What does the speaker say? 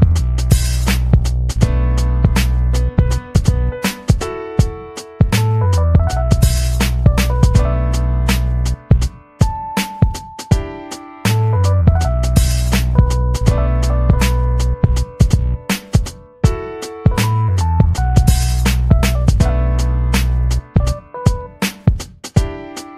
(no speech)